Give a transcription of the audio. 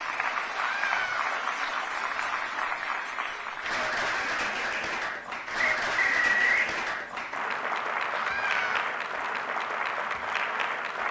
(no speech)